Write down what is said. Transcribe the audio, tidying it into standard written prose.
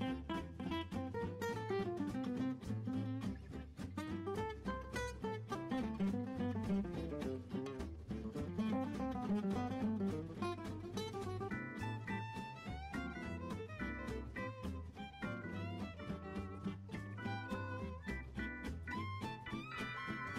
(no speech)